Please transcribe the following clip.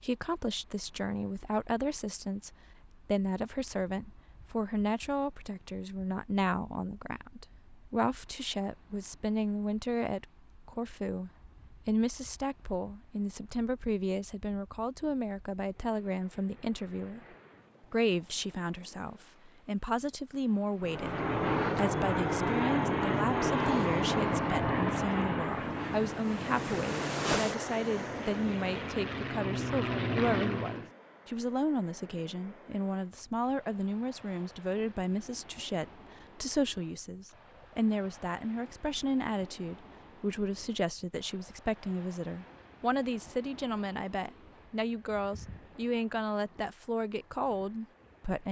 She accomplished this journey without other assistance than that of her servant, for her natural protectors were not now on the ground. Ralph Touchet was spending the winter at Corfu, and Mrs. Stackpole, in the September previous, had been recalled to America by a telegram from the Interviewer. Grave she found herself, and positively more weighted, as by the experience of the lapse of the years she had spent in seeing the world. I was only half awake, but I decided that he might take the cutter Silver, whoever he was. She was alone on this occasion, in one of the smaller of the numerous rooms devoted by Mrs. Touchet to social uses, and there was that in her expression and attitude which would have suggested that she was expecting a visitor. "One of these city gentlemen, I bet. Now you girls, you ain't gonna let that floor get cold." But